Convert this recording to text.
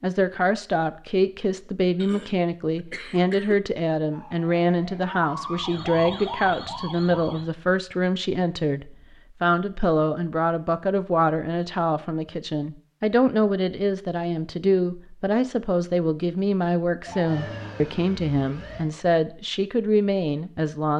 As their car stopped, Kate kissed the baby mechanically, handed her to Adam, and ran into the house, where she dragged a couch to the middle of the first room she entered, found a pillow, and brought a bucket of water and a towel from the kitchen. "I don't know what it is that I am to do, but I suppose they will give me my work soon." There came to him and said she could remain as long